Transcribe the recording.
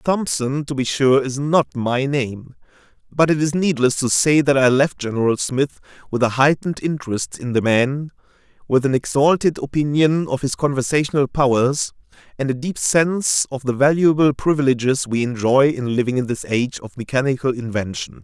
Thompson, to be sure, is not my name, but it is needless to say that I left General Smith with a heightened interest in the man, with an exalted opinion of his conversational powers, and a deep sense of the valuable privileges we enjoy in living in this age of mechanical invention.